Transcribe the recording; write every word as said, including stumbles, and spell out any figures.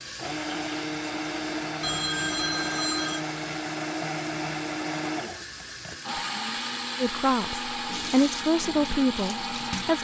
Food crops and its versatile people have